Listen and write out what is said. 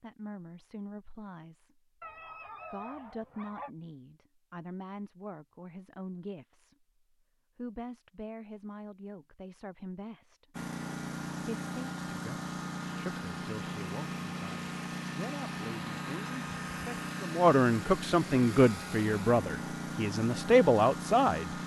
that murmur soon replies, God doth not need either man's work or his own gifts. Who best bear his mild yoke, they serve him best. His state shook her till she awoke and said, Get up, lazy Susan. Fetch some water and cook something good for your brother. He is in the stable outside.